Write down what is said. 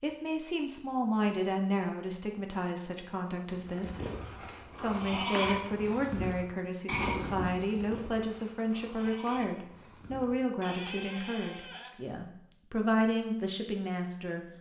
It may seem small minded and narrow to stigmatize such conduct as this. Some may say that for the ordinary courtesies of society no pledges of friendship are required, no real gratitude incurred. Yeah. Providing the shipping master